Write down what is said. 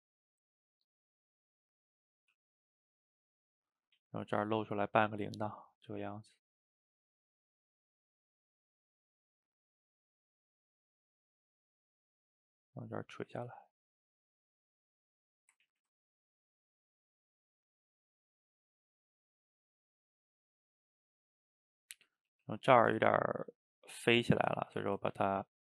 然后这儿露出来半个铃铛，这个样子。往这儿垂下来。然后这儿有点飞起来了，所以说把它